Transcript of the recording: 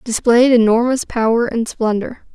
displayed enormous power and splendor.